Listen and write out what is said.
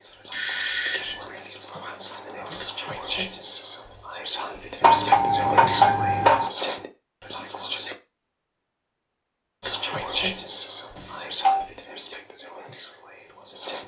changes.